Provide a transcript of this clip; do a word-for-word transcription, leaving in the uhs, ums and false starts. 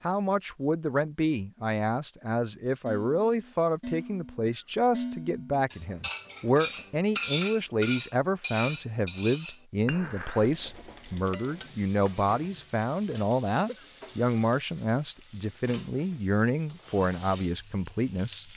"How much would the rent be?" I asked, as if I really thought of taking the place just to get back at him. Were any English ladies ever found to have lived in the place? Murdered, you know, bodies found and all that? Young Martian asked diffidently, yearning for an obvious completeness.